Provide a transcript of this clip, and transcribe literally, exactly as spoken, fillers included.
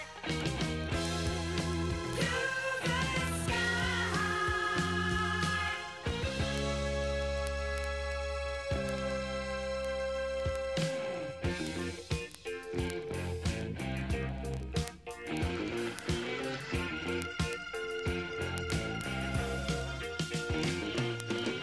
(no speech)